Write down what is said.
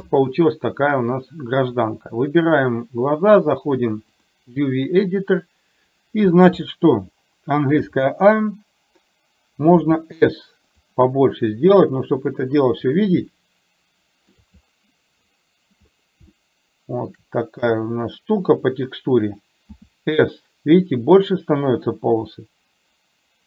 Получилась такая у нас гражданка. Выбираем глаза, заходим в UV Editor. И значит, что английская I'm можно S побольше сделать, но чтобы это дело все видеть. Вот такая у нас штука по текстуре. S. Видите, больше становятся полосы.